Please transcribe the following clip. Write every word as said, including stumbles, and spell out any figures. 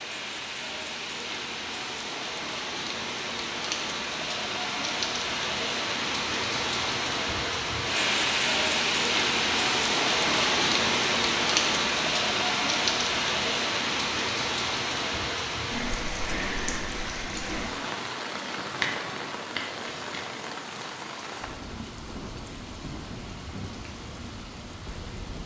(no speech)